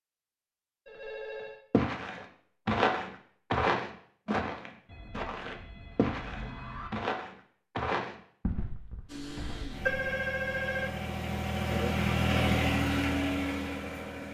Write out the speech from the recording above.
(no speech)